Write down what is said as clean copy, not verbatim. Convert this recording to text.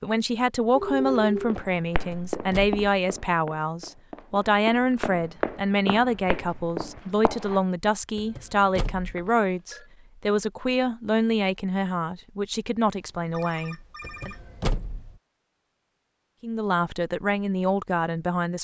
but when she had to walk home alone from prayer meetings and AVIS powwows, while Diana and Fred, and many other gay couples, loitered along the dusky, starlit country roads, there was a queer, lonely ache in her heart which she could not explain away. The laughter that rang in the old garden behind the